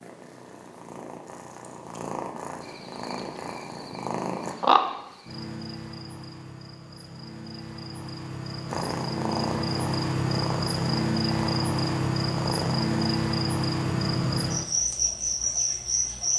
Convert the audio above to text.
(no speech)